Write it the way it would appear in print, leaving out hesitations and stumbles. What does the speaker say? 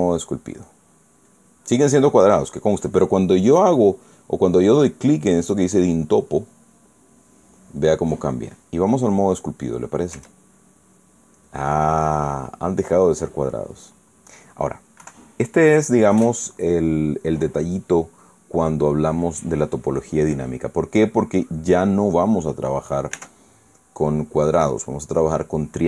esculpido. Siguen siendo cuadrados, que conste, pero cuando yo hago o cuando yo doy clic en esto que dice Dintopo, vea cómo cambia. Y vamos al modo esculpido, ¿le parece? Han dejado de ser cuadrados. Ahora, este es, digamos, el detallito cuando hablamos de la topología dinámica. ¿Por qué? Porque ya no vamos a trabajar con cuadrados, vamos a trabajar con triángulos.